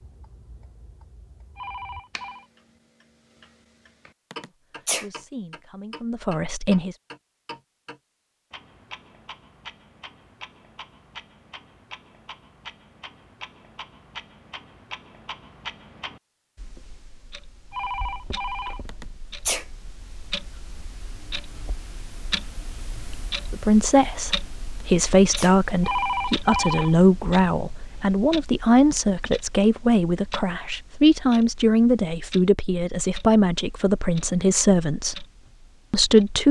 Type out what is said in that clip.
Was seen coming from the forest in his... The princess. His face darkened. He uttered a low growl, and one of the iron circlets gave way with a crash. 3 times during the day food appeared as if by magic for the prince and his servants. Stood 2